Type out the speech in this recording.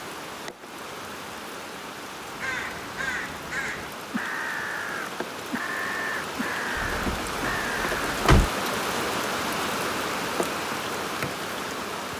(no speech)